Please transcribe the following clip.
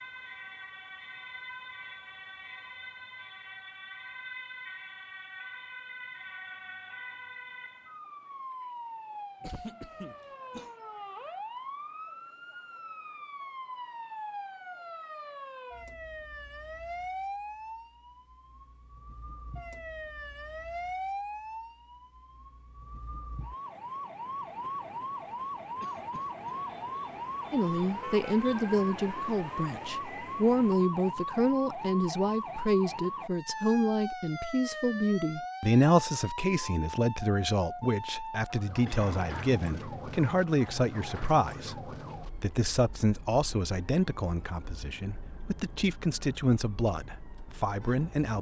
Finally, they entered the village of Cold Branch. Warmly, both the colonel and his wife praised it for its homelike and peaceful beauty. The analysis of casein has led to the result which, after the details I have given, can hardly excite your surprise, that this substance also is identical in composition with the chief constituents of blood, fibrin and albumin.